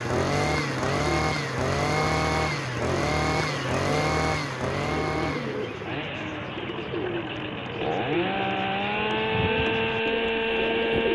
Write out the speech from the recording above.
(no speech)